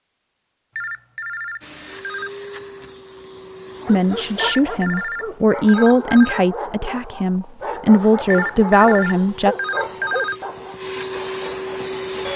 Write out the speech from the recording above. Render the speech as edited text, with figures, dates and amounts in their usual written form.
Men should shoot him, or eagles and kites attack him, and vultures devour him just